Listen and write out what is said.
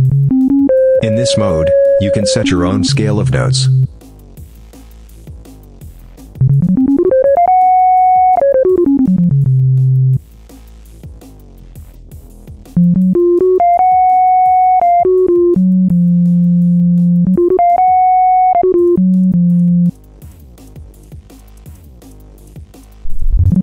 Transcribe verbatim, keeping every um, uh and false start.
In this mode, you can set your own scale of notes.